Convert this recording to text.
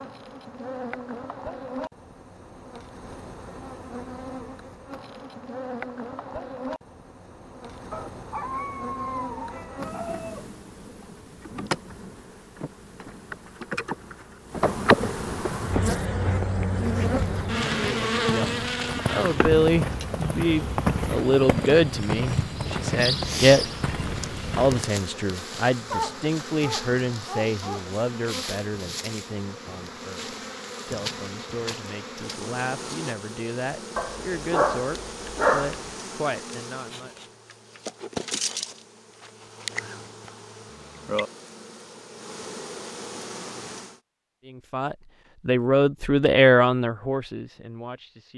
Oh, Billy, be a little good to me, she said. Yet, all the same is true. I distinctly heard him say he loved her better than anything on earth. Tell funny stories to make people laugh. You never do that. You're a good sort, but quiet and not much. Being fought, they rode through the air on their horses and watched to see